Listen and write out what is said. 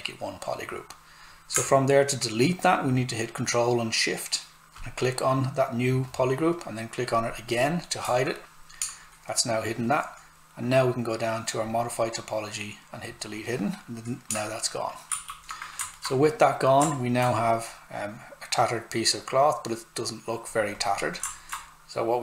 it one polygroup. So from there, to delete that, we need to hit Control and Shift and click on that new polygroup and then click on it again to hide it. That's now hidden that. And now we can go down to our modify topology and hit delete hidden, and now that's gone. So with that gone, we now have a tattered piece of cloth, but it doesn't look very tattered. So what